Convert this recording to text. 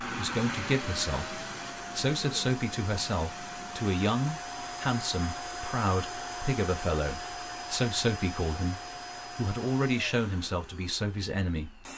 was going to give herself. So said Sophie to herself, to a young, handsome, proud pig of a fellow, so Sophie called him, who had already shown himself to be Sophie's enemy,